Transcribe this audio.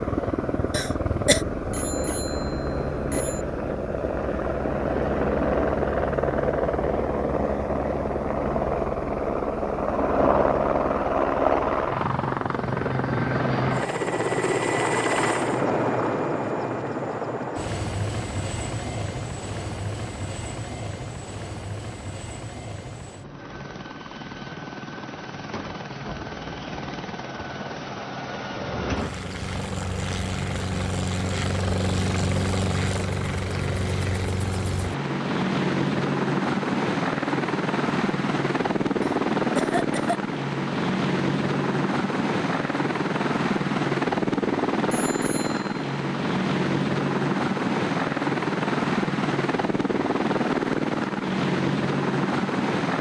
(no speech)